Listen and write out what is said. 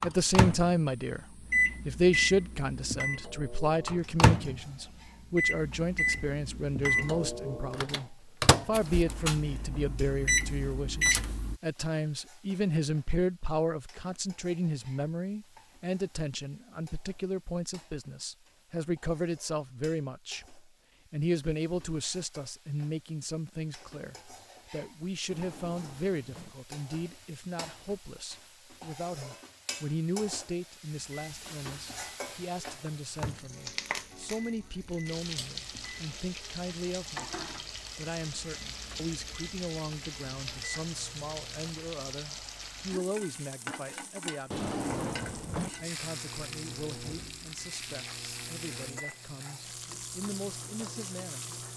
At the same time, my dear, if they should condescend to reply to your communications, which our joint experience renders most improbable, far be it from me to be a barrier to your wishes. At times, even his impaired power of concentrating his memory and attention on particular points of business has recovered itself very much, and he has been able to assist us in making some things clear that we should have found very difficult indeed, if not hopeless, without him. When he knew his state in this last illness, he asked them to send for me. So many people know me here and think kindly of me, but I am certain, always creeping along the ground with some small end or other, he will always magnify every object, and consequently will hate and suspect everybody that comes in the most innocent manner